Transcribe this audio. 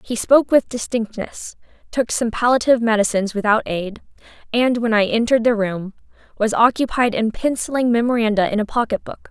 He spoke with distinctness, took some palliative medicines without aid, and when I entered the room, was occupied in penciling memoranda in a pocketbook.